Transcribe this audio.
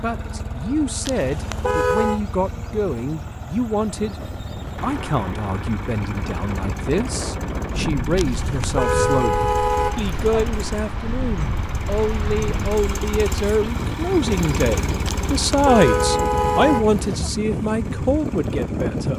But you said that when you got going, you wanted... I can't argue bending down like this. She raised herself slowly. Be going this afternoon. Only it's early closing day. Besides, I wanted to see if my cold would get better.